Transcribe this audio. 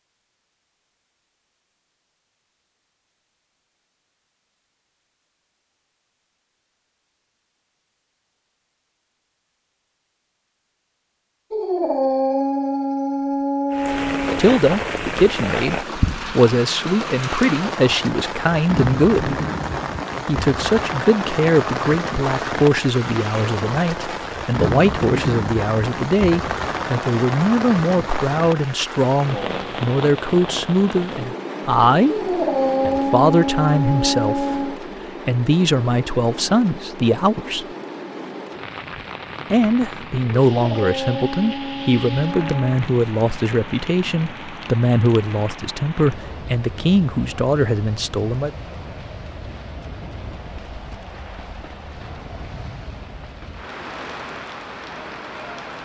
Tilda, the kitchen maid, was as sweet and pretty as she was kind and good. He took such good care of the great black horses of the hours of the night, and the white horses of the hours of the day, that they were neither more proud and strong, nor their coats smoother than I and Father Time himself. And these are my 12 sons, the hours. And, being no longer a simpleton, he remembered the man who had lost his reputation, the man who had lost his temper, and the king whose daughter had been stolen by...